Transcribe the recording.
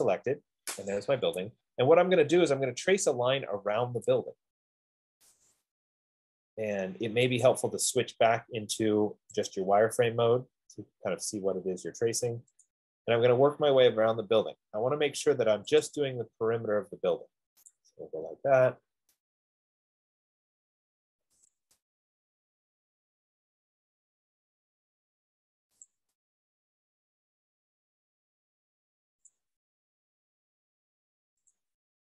selected, and there's my building. And what I'm going to do is I'm going to trace a line around the building. And it may be helpful to switch back into just your wireframe mode to kind of see what it is you're tracing. And I'm going to work my way around the building. I want to make sure that I'm just doing the perimeter of the building. So we'll go like that.